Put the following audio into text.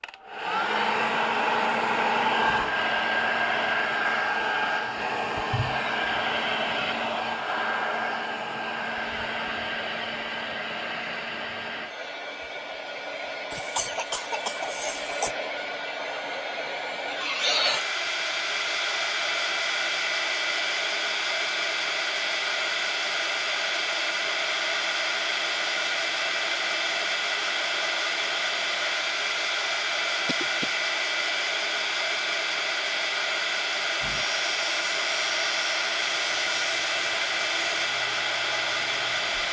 (no speech)